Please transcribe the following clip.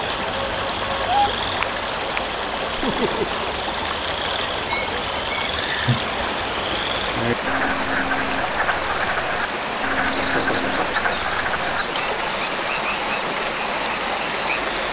(no speech)